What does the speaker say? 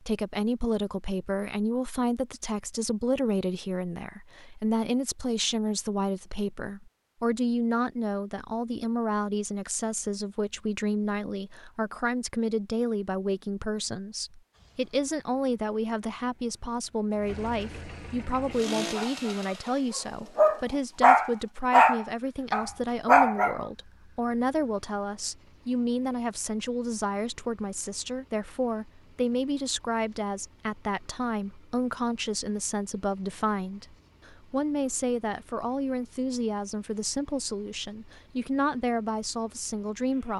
Take up any political paper, and you will find that the text is obliterated here and there, and that in its place shimmers the white of the paper. Or do you not know that all the immoralities and excesses of which we dream nightly are crimes committed daily by waking persons? It isn't only that we have the happiest possible married life, you probably won't believe me when I tell you so, but his death would deprive me of everything else that I own in the world. Or another will tell us, you mean that I have sensual desires toward my sister, therefore, they may be described as, at that time, unconscious in the sense above defined. One may say that for all your enthusiasm for the simple solution, you cannot thereby solve a single dream problem.